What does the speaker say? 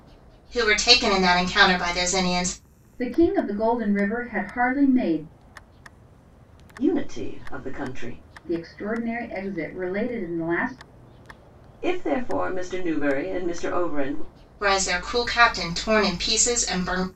who were taken in that encounter by those Indians. The king of the Golden River had hardly made unity of the country. The extraordinary exit related in the last. If therefore Mr. Newberry and Mr. Overend were as their cruel captain torn in pieces and burned